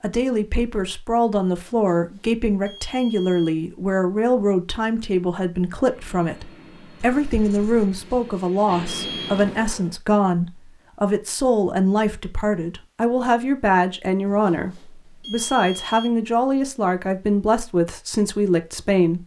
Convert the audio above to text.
A daily paper sprawled on the floor, gaping rectangularly where a railroad timetable had been clipped from it. Everything in the room spoke of a loss, of an essence gone, of its soul and life departed. "I will have your badge and your honor. Besides, having the jolliest lark I've been blessed with since we licked Spain."